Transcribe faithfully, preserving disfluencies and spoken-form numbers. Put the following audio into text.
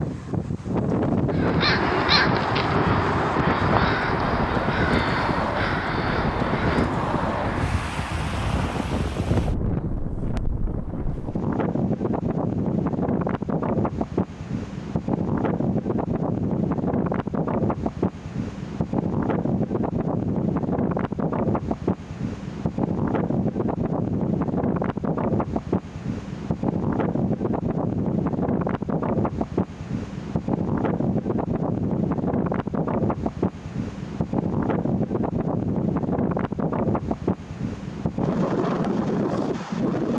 (no speech)